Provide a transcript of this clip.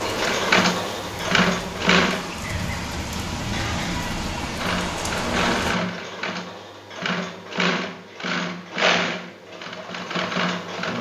(no speech)